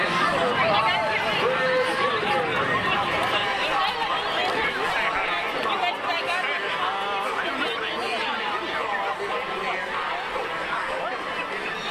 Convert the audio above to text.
(no speech)